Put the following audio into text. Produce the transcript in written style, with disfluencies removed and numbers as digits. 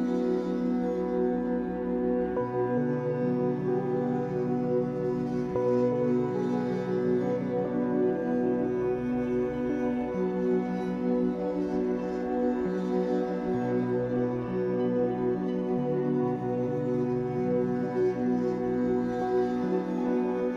(no speech)